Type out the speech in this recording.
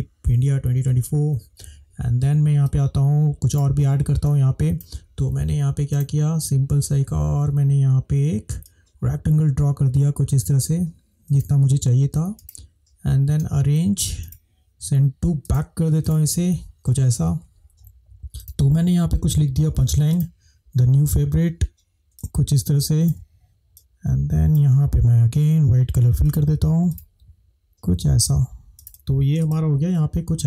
India 2024 and then मैं यहाँ पे आता हूँ, कुछ और भी ऐड करता हूँ यहाँ पे। तो मैंने यहाँ पे क्या किया, सिंपल सा एक और मैंने यहाँ पे एक रेक्टेंगल ड्रॉ कर दिया कुछ इस तरह से जितना मुझे चाहिए था। And then arrange send to back कर देता हूँ इसे कुछ ऐसा। तो मैंने यहाँ पे कुछ लिख दिया पंचलाइन, द न्यू फेवरेट कुछ इस तरह से। एंड देन यहाँ पे मैं अगेन वाइट कलर फिल कर देता हूँ कुछ ऐसा। तो ये हमारा हो गया यहाँ पे कुछ